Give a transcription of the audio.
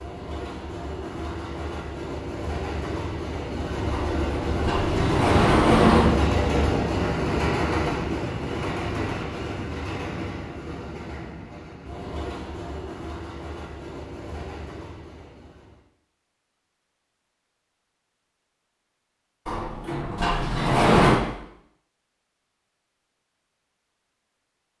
(no speech)